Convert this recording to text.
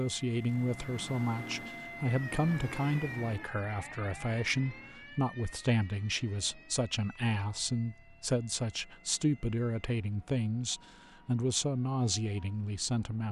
associating with her so much, I had come to kind of like her after a fashion, notwithstanding she was such an ass and said such stupid, irritating things, and was so nauseatingly sentimental.